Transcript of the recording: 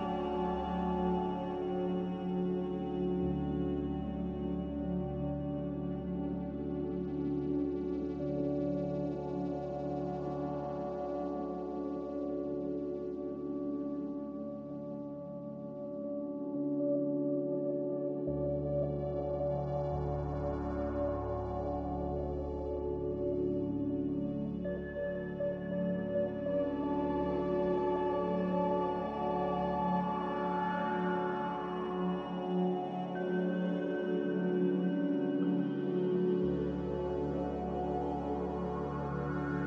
(no speech)